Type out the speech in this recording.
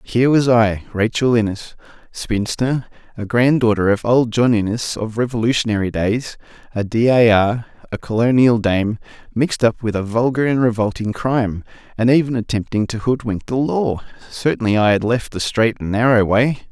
Here was I, Rachel Innes, spinster, a granddaughter of old John Innes of revolutionary days, a DAR, a colonial dame, mixed up with a vulgar and revolting crime, and even attempting to hoodwink the law. Certainly I had left the straight and narrow way.